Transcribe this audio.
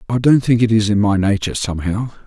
I don't think it is in my nature somehow.